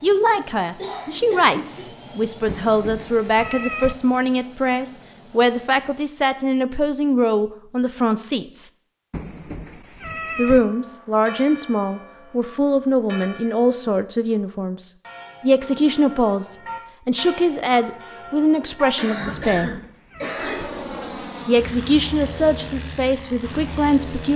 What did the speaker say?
You like her? She writes," whispered Huldah to Rebecca the first morning at prayers, where the faculty sat in an opposing row on the front seats. The rooms, large and small, were full of noblemen in all sorts of uniforms. The executioner paused, and shook his head with an expression of despair. The executioner searched his face with the quick glance peculiar